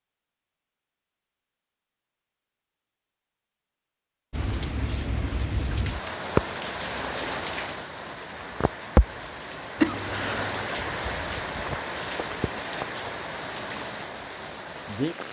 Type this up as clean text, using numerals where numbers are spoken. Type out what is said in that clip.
Deep